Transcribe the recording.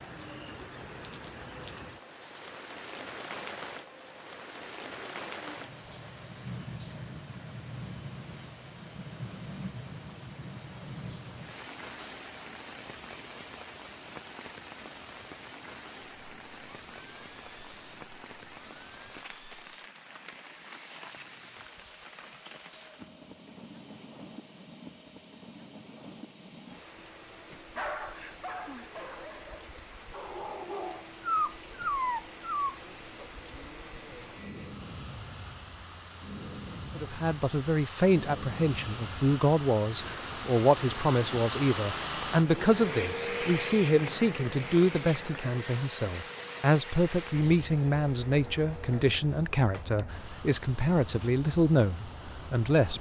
Would have had but a very faint apprehension of who God was, or what his promise was either, and because of this we see him seeking to do the best he can for himself. As perfectly meeting man's nature, condition, and character is comparatively little known, and less